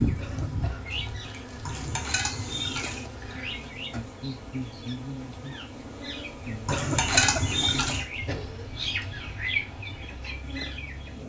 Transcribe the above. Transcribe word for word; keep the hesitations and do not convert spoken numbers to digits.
(no speech)